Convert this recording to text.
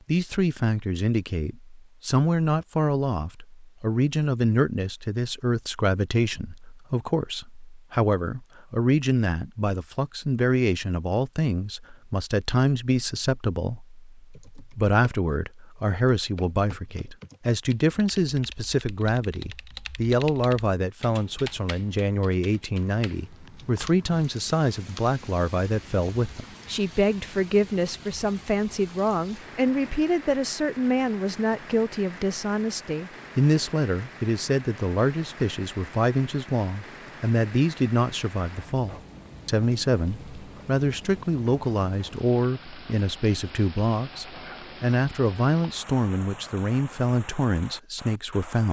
These three factors indicate, somewhere not far aloft, a region of inertness to this earth's gravitation, of course; however, a region that, by the flux and variation of all things, must at times be susceptible. But afterward our heresy will bifurcate. As to differences in specific gravity, the yellow larvae that fell in Switzerland in January 1890 were 3 times the size of the black larvae that fell with them. She begged forgiveness for some fancied wrong, and repeated that a certain man was not guilty of dishonesty. In this letter, it is said that the largest fishes were 5 inches long, and that these did not survive the fall. 77, rather strictly localized or in a space of 2 blocks, and after a violent storm in which the rain fell in torrents, snakes were found.